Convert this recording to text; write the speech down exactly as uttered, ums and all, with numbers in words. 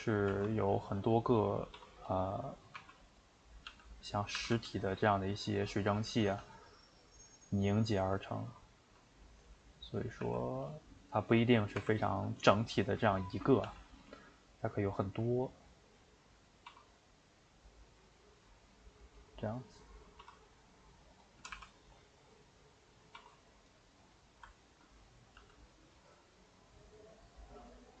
是有很多个呃像实体的这样的一些水蒸气啊凝结而成，所以说它不一定是非常整体的这样一个，它可以有很多这样子。